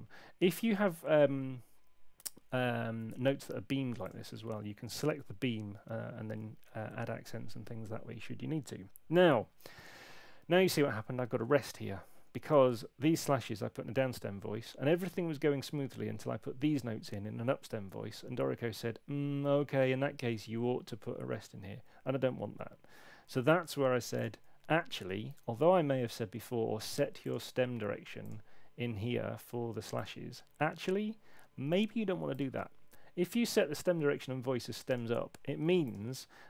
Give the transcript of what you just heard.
If you have notes that are beamed like this as well, you can select the beam and then add accents and things that way should you need to. Now you see what happened. I've got a rest here because these slashes I put in a downstem voice and everything was going smoothly until I put these notes in an upstem voice, and Dorico said, okay, in that case you ought to put a rest in here, and I don't want that. So that's where I said, actually, although I may have said before set your stem direction in here for the slashes, actually maybe you don't want to do that. If you set the stem direction and voice as stems up, it means